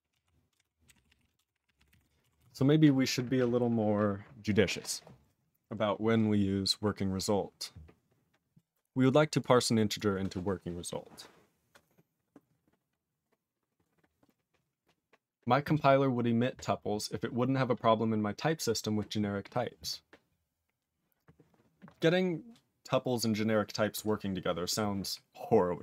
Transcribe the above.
So maybe we should be a little more judicious about when we use working result. We would like to parse an integer into working result. My compiler would emit tuples if it wouldn't have a problem in my type system with generic types. Getting tuples and generic types working together sounds horrible.